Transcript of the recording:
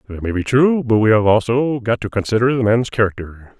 That may be true, but we have also got to consider the man's character.